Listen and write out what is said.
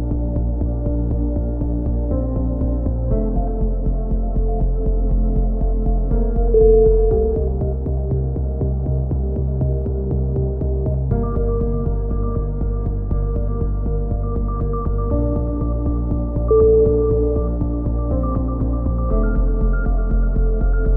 (no speech)